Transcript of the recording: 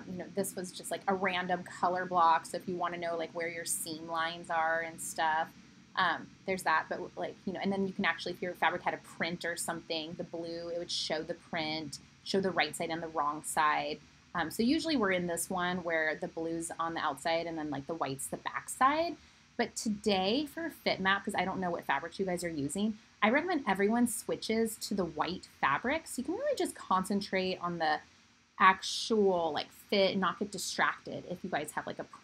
You know, this was just like a random color block, so if you want to know like where your seam lines are and stuff, there's that. But like, you know, and then you can actually, if your fabric had a print or something, the blue, it would show the print, show the right side and the wrong side. So usually we're in this one where the blue's on the outside and then like the white's the back side. But today for a fit map, because I don't know what fabrics you guys are using, I recommend everyone switches to the white fabric, so you can really just concentrate on the actual like fit and not get distracted if you guys have like a